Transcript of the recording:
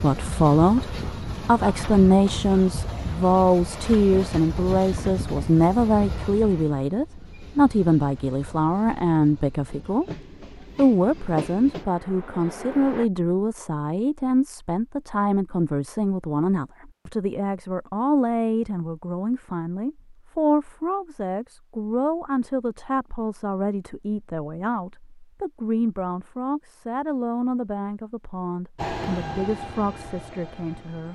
What followed, of explanations, vows, tears and embraces, was never very clearly related, not even by Gilliflower and Becafico, who were present but who considerately drew aside and spent the time in conversing with one another. After the eggs were all laid and were growing finely, for frogs' eggs grow until the tadpoles are ready to eat their way out, the green-brown frog sat alone on the bank of the pond, and the biggest frog's sister came to her.